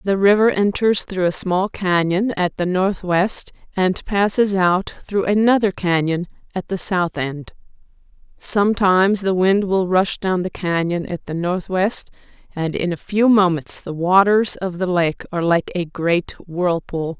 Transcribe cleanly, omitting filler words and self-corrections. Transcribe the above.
The river enters through a small canyon at the northwest and passes out through another canyon at the south end. Sometimes the wind will rush down the canyon at the northwest, and in a few moments the waters of the lake are like a great whirlpool,